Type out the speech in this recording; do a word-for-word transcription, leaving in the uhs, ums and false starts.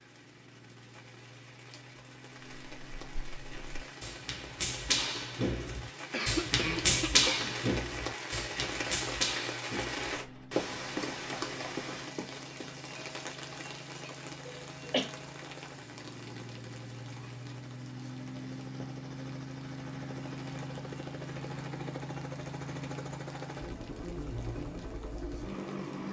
(no speech)